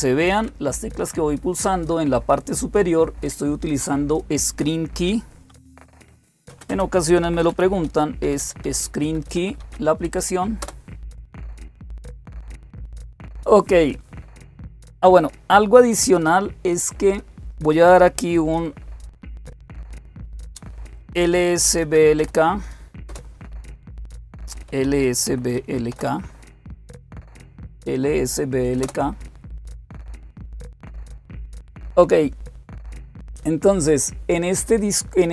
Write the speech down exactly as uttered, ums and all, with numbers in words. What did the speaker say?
Se vean las teclas que voy pulsando en la parte superior, estoy utilizando Screen Key. En ocasiones me lo preguntan, es Screen Key la aplicación. Ok. Ah, bueno, algo adicional es que voy a dar aquí un L S B L K. L S B L K. L S B L K. Ok, entonces en este disco, en